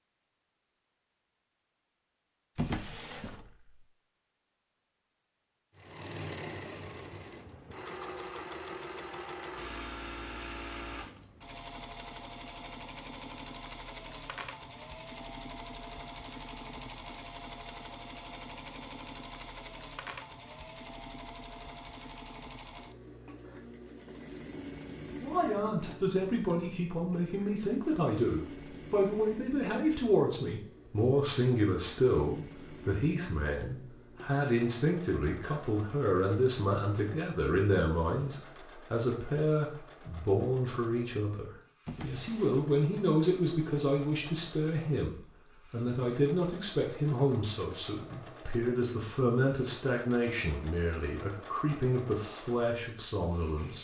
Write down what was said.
Why does everybody keep on making me think that I do, by the way they behave towards me? More singular still, the Heath-men had instinctively coupled her and this man together in their minds as a pair born for each other. Yes, he will, when he knows it was because I wished to spare him, and that I did not expect him home so soon. Appeared as the ferment of stagnation merely, a creeping of the flesh of somnolence.